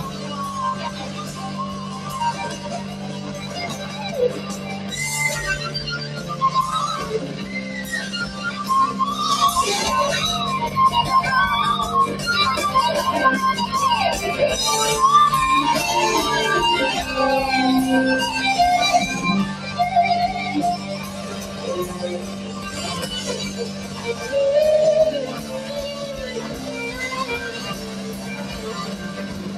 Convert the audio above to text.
(no speech)